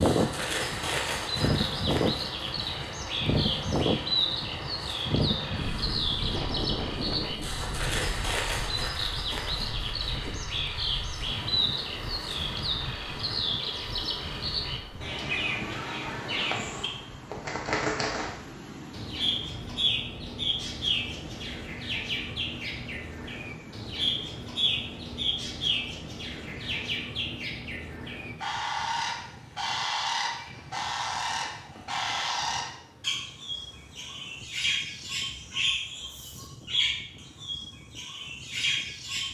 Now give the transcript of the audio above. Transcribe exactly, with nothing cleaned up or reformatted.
(no speech)